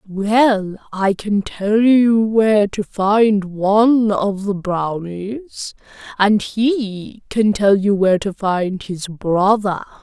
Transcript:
Well, I can tell you where to find one of the brownies, and he can tell you where to find his brother.